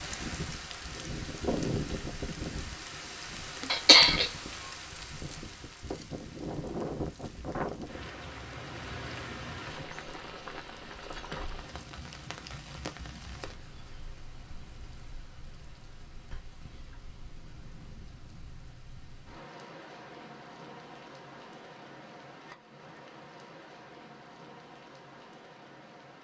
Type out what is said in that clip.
(no speech)